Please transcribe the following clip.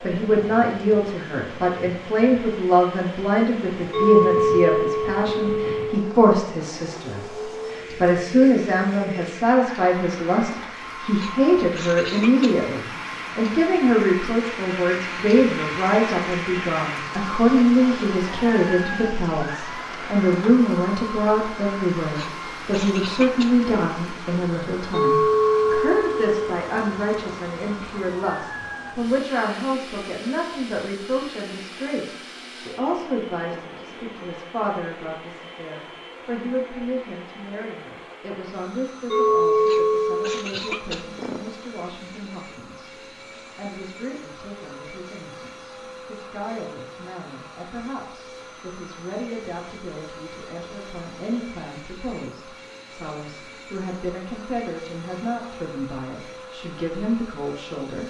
But he would not yield to her, but inflamed with love and blinded with the vehemency of his passion, he forced his sister. But as soon as Amnon had satisfied his lust, he hated her immediately, and giving her reproachful words, bade her rise up and be gone. Accordingly he was carried into the palace, and the rumor went abroad everywhere that he would certainly die in a little time. Curb this thy unrighteous and impure lust, from which our house will get nothing but reproach and disgrace. She also advised him to speak to his father about this affair, for he would permit him to marry her. It was on this visit also that the son of the major person to Mr. Washington Hopkins, and was greatly taken with his innocence, his guileless manner, and perhaps with his ready adaptability to enter upon any plan proposed. Sallust, who had been a Confederate and had not trodden by it, should give him the cold shoulder.